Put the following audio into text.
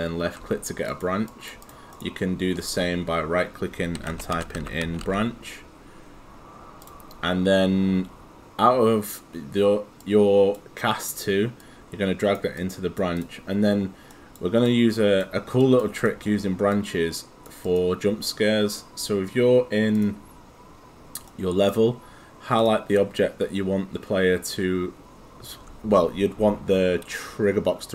and left click to get a branch. You can do the same by right clicking and typing in branch. And then out of your cast 2, you're going to drag that into the branch. And then we're going to use a cool little trick using branches for jump scares. So if you're in your level, highlight the object that you want the player to, well, you'd want the trigger box to